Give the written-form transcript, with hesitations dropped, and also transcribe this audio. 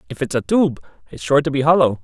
If it's a tube, it's sure to be hollow.